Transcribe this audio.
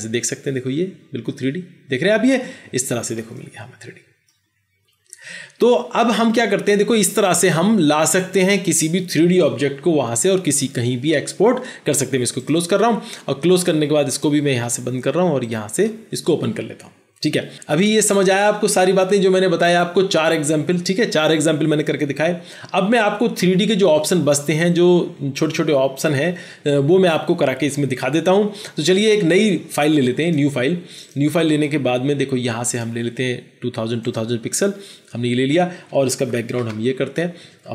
देख सकते हैं, देखो ये बिल्कुल 3D देख रहे हैं आप, ये इस तरह से देखो मिल गया हमें 3D। तो अब हम क्या करते हैं, देखो इस तरह से हम ला सकते हैं किसी भी 3D ऑब्जेक्ट को वहां से और कहीं भी एक्सपोर्ट कर सकते हैं। मैं इसको क्लोज कर रहा हूं और क्लोज करने के बाद इसको भी मैं यहां से बंद कर रहा हूं और यहां से इसको ओपन कर लेता हूं। ठीक है, अभी ये समझ आया आपको सारी बातें जो मैंने बताया आपको, 4 एग्जाम्पल। ठीक है, 4 एग्जाम्पल मैंने करके दिखाए। अब मैं आपको 3D के जो ऑप्शन बचते हैं, जो छोटे छोटे ऑप्शन हैं, वो मैं आपको करा के इसमें दिखा देता हूँ। तो चलिए एक नई फाइल ले लेते हैं, न्यू फाइल लेने के बाद में देखो यहाँ से हम ले लेते हैं 2000 पिक्सल, हमने ये ले लिया और इसका बैकग्राउंड हम ये करते हैं